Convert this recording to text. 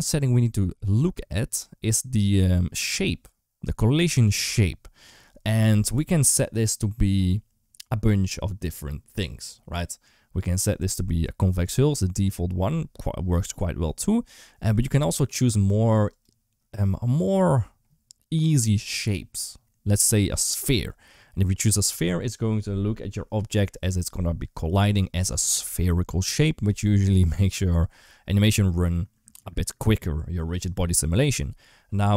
setting we need to look at is the shape, the correlation shape. And we can set this to be a bunch of different things, right? We can set this to be a convex hull, the default one, works quite well too. But you can also choose more easy shapes. Let's say a sphere. And if you choose a sphere, it's going to look at your object as it's going to be colliding as a spherical shape, which usually makes your animation run a bit quicker, your rigid body simulation. Now,